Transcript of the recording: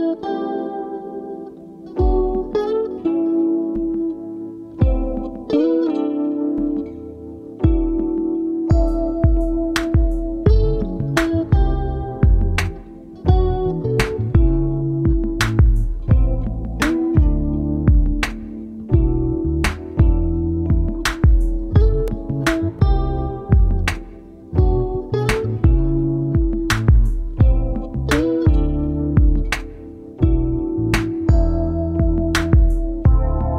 (no speech)